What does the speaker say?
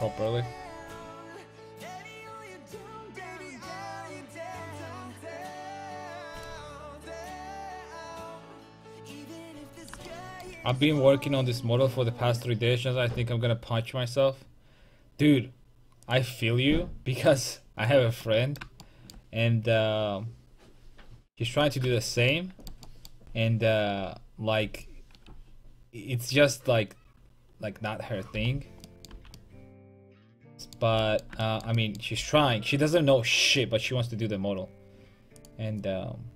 properly. I've been working on this model for the past 3 days and I think I'm gonna punch myself. Dude, I feel you because I have a friend and he's trying to do the same, and like it's just like not her thing. But I mean, she's trying. She doesn't know shit, but she wants to do the model. And